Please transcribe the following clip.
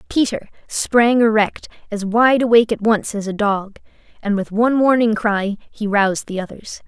Peter sprang erect, as wide awake at once as a dog, and with one warning cry he roused the others.